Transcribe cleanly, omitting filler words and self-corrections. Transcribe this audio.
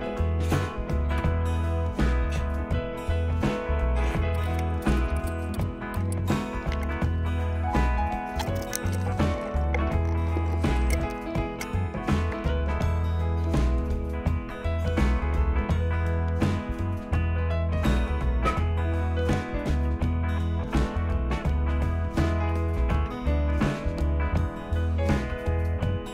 (no speech)